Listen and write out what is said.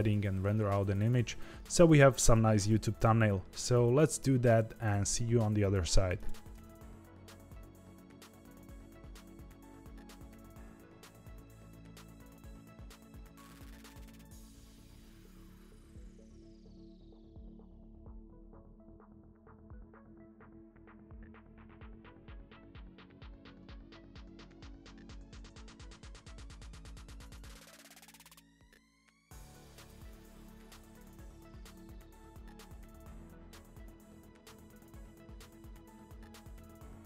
and render out an image so we have some nice YouTube thumbnail. So let's do that and see you on the other side.